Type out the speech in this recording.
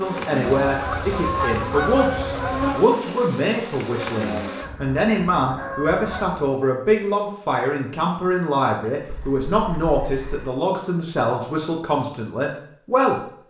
anywhere, it is in the woods. Woods were made for whistling, and any man who ever sat over a big log fire in Camp or in library who has not noticed that the logs themselves whistle constantly, well,